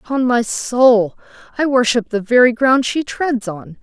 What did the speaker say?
On my soul, I worship the very ground she treads on.